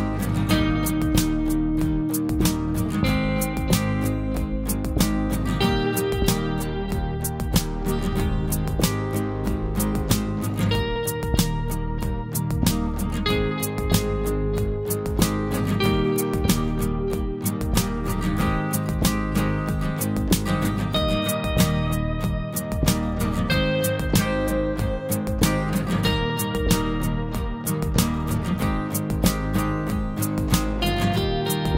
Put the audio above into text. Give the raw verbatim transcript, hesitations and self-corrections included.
(no speech)